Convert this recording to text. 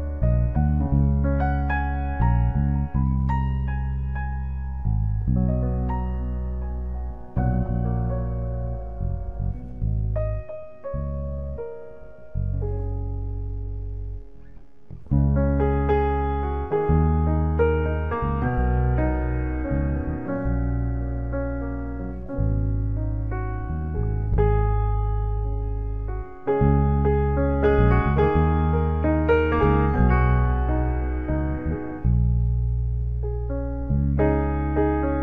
(no speech)